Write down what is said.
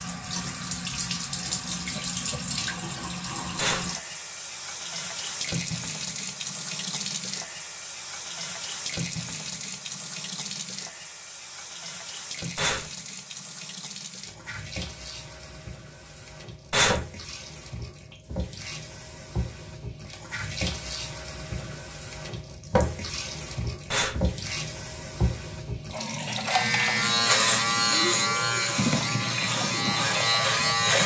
(no speech)